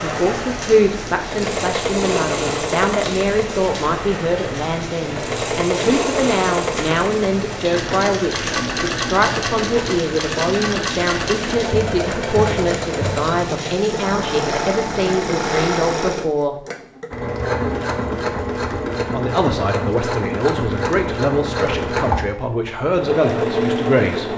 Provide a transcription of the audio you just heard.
awful tube sucked and splashed in the mud, with a sound that Mary thought might be heard at Land's End, and the hoot of an owl, now and then disturbed by a whip, would strike upon her ear with a volume of sound infinitely disproportionate to the size of any owl she had ever seen or dreamed of before. On the other side of the Westerly Hills was a great level stretch of country upon which herds of elephants used to graze.